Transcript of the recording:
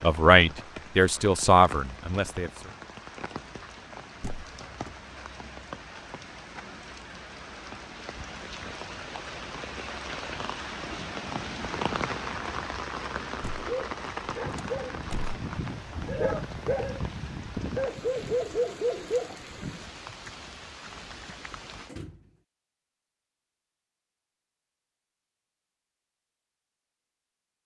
of right, they're still sovereign, unless they have...